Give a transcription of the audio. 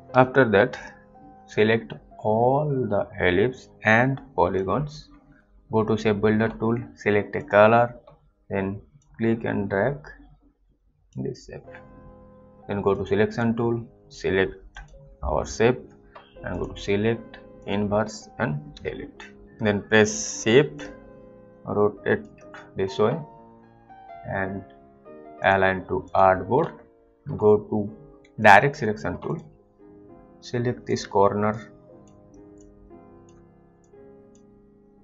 After that, select all the ellipse and polygons. Go to Shape Builder tool, select a color, then click and drag this shape. Then go to Selection tool, select our shape and go to Select, Inverse and Delete. Then press Shift, rotate this way and align to artboard. Go to Direct Selection tool, select this corner